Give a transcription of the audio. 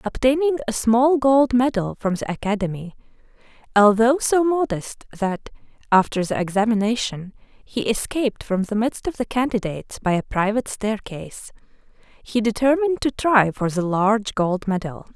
obtaining a small gold medal from the Academy, although so modest that, after the examination, he escaped from the midst of the candidates by a private staircase. He determined to try for the large gold medal.